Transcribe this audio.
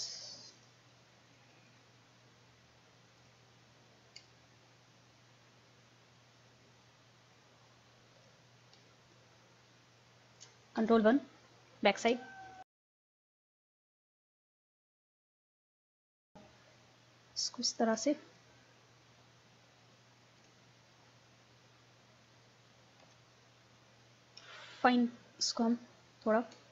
Control 1, backside. इसको इस तरह से फाइन, इसको हम थोड़ा